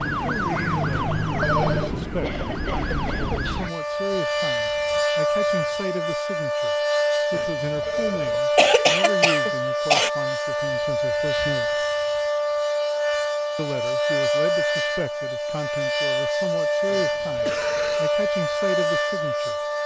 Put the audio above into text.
Suspect a somewhat serious time by catching sight of the signature, which was in her full name, never used in her correspondence with him since her first note. The letter, she was led to suspect that its contents were of a somewhat serious kind by catching sight of the signature,